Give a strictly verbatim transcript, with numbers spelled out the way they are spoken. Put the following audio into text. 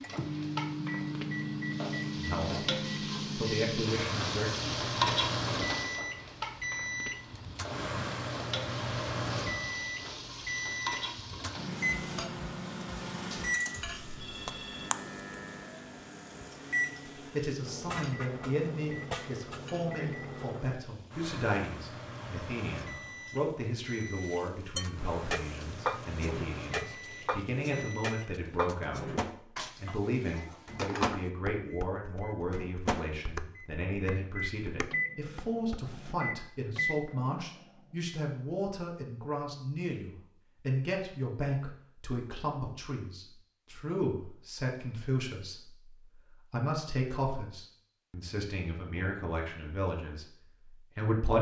So the acquisition is very It is a sign that the enemy is forming for battle. Thucydides, an Athenian, wrote the history of the war between the Peloponnesians and the Athenians, beginning at the moment that it broke out, and believing that it would be a great war and more worthy of relation than any that had preceded it. If forced to fight in a salt marsh, you should have water and grass near you, and get your back to a clump of trees. True, said Confucius. I must take office. Consisting of a mere collection of villages, and would plunge